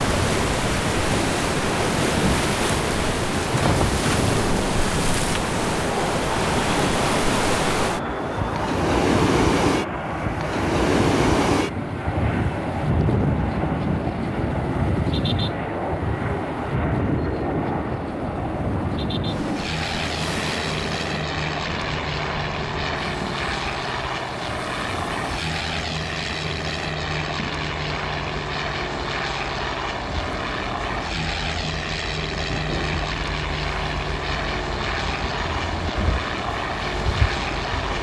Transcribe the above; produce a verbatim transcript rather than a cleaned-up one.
(no speech)